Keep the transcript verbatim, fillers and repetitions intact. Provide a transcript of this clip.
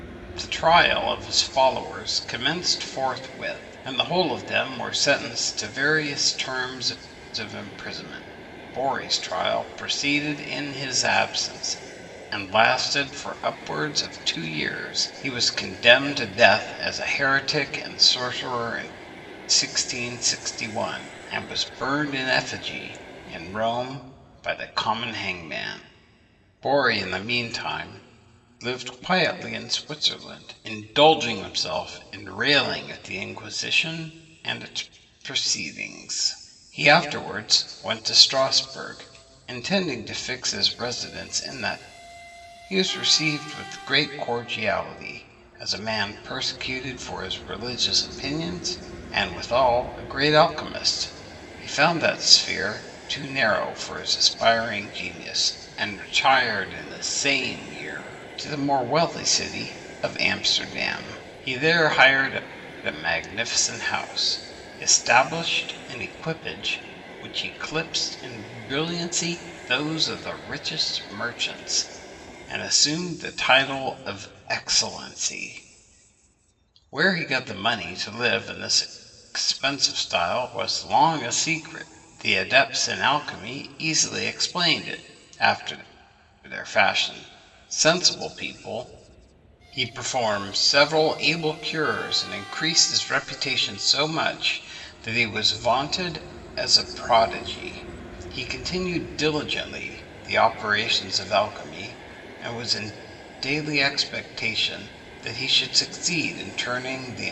The trial of his followers commenced forthwith, and the whole of them were sentenced to various terms of imprisonment. Bore's trial proceeded in his absence, and lasted for upwards of two years. He was condemned to death as a heretic and sorcerer in sixteen sixty-one, and was burned in effigy in Rome by the common hangman. Bore in the meantime lived quietly in Switzerland, indulging himself in railing at the Inquisition and its proceedings. He afterwards went to Strasbourg, intending to fix his residence in that. He was received with great cordiality, as a man persecuted for his religious opinions, and withal a great alchemist. He found that sphere too narrow for his aspiring genius, and retired in the same year to the more wealthy city of Amsterdam. He there hired a magnificent house, established an equipage which eclipsed in brilliancy those of the richest merchants, and assumed the title of Excellency. Where he got the money to live in this expensive style was long a secret. The adepts in alchemy easily explained it, after their fashion. Sensible people, he performed several able cures, and increased his reputation so much that he was vaunted as a prodigy. He continued diligently the operations of alchemy, and was in daily expectation that he should succeed in turning the